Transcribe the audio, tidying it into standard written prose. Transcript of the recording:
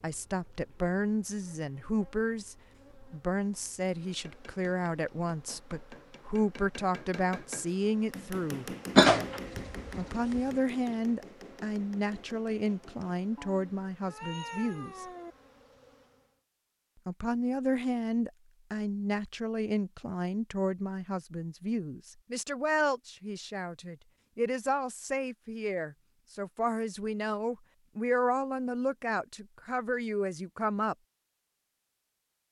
I stopped at Burns's and Hooper's. Burns said he should clear out at once, but Hooper talked about seeing it through. Upon the other hand, I naturally inclined toward my husband's views. Mr. Welch, he shouted, it is all safe here, so far as we know. We are all on the lookout to cover you as you come up.